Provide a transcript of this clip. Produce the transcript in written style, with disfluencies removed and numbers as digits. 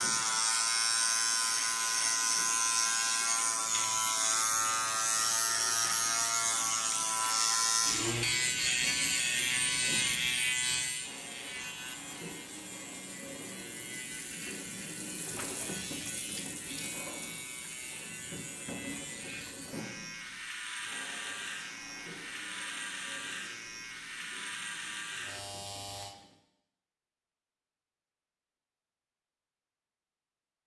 (no speech)